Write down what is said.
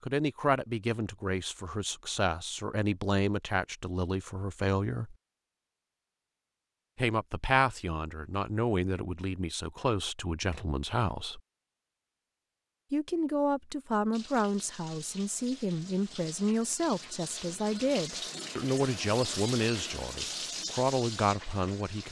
Could any credit be given to Grace for her success, or any blame attached to Lily for her failure? Came up the path yonder, not knowing that it would lead me so close to a gentleman's house. You can go up to Farmer Brown's house and see him in prison yourself, just as I did. You know what a jealous woman is, George. Cradle had got upon what he